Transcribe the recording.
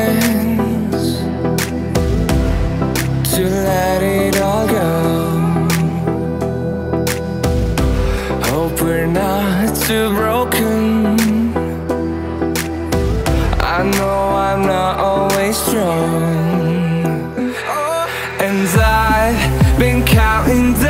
to let it all go. Hope we're not too broken. I know I'm not always strong, and I've been counting down